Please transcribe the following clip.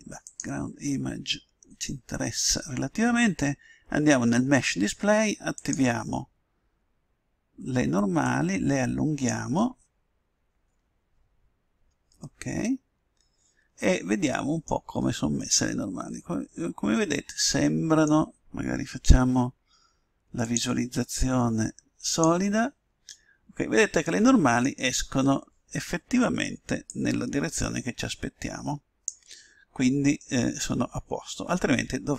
background image ci interessa relativamente. Andiamo nel mesh display, attiviamo le normali, le allunghiamo, ok, e vediamo un po' come sono messe le normali. Come vedete sembrano, magari facciamo la visualizzazione solida, ok, vedete che le normali escono effettivamente nella direzione che ci aspettiamo, quindi sono a posto, altrimenti